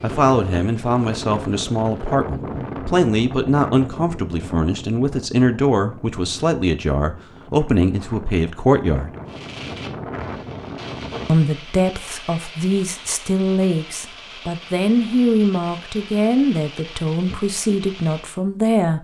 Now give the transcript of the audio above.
I followed him and found myself in a small apartment, plainly but not uncomfortably furnished, and with its inner door, which was slightly ajar, opening into a paved courtyard. From the depths of these still lakes, but then he remarked again that the tone proceeded not from there,